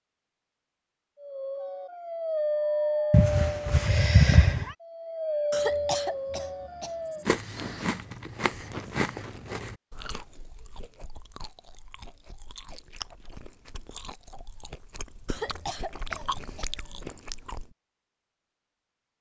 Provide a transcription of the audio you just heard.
(no speech)